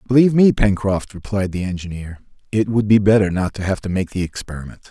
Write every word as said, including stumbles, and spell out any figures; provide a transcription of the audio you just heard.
"Believe me, Pencroft," replied the engineer, "it would be better not to have to make the experiment."